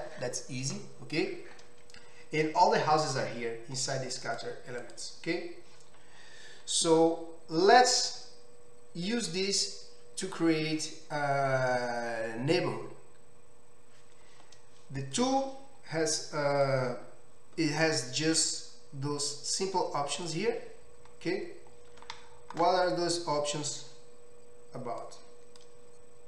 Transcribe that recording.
That's easy, okay? And all the houses are here inside the scatter elements, okay? So let's use this to create a neighborhood. The tool has just those simple options here, okay? What are those options about?